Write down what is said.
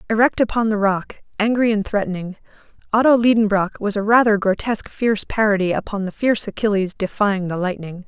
Erect upon the rock, angry and threatening, Otto Liedenbrock was a rather grotesque fierce parody upon the fierce Achilles defying the lightning.